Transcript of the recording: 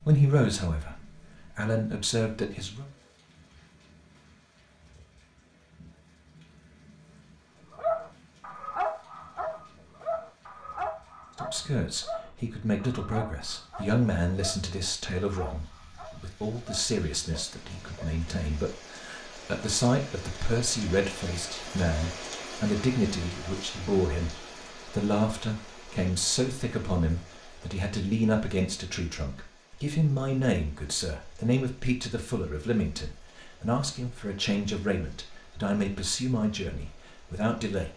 When he rose, however, Alan observed that his robe skirts, he could make little progress. The young man listened to this tale of wrong with all the seriousness that he could maintain, but at the sight of the pursy, red-faced man and the dignity which he bore him, the laughter came so thick upon him that he had to lean up against a tree trunk. "Give him my name, good sir, the name of Peter the Fuller of Lymington, and ask him for a change of raiment, that I may pursue my journey without delay."